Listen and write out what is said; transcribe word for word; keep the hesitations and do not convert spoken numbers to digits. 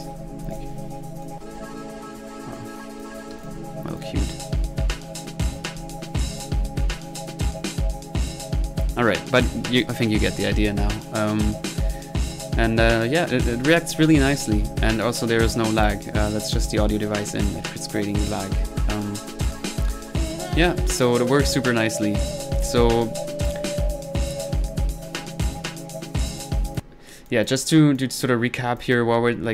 Thank you. Oh. Well, cute. Alright, but you, I think you get the idea now. Um, and uh, yeah, it, it reacts really nicely, and also there is no lag. Uh, that's just the audio device in if it's creating lag. Um, yeah, so it works super nicely. So yeah, just to, to sort of recap here, while we're like